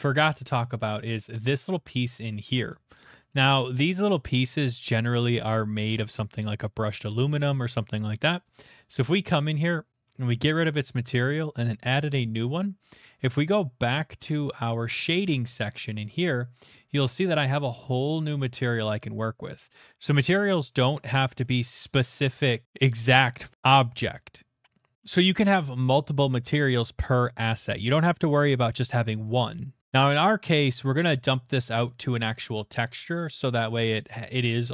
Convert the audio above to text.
forgot to talk about is this little piece in here. Now, these little pieces generally are made of something like a brushed aluminum or something like that. So if we come in here and we get rid of its material and then added a new one, if we go back to our shading section in here, you'll see that I have a whole new material I can work with. So materials don't have to be specific, exact object. So you can have multiple materials per asset. You don't have to worry about just having one. Now, in our case, we're going to dump this out to an actual texture so that way it is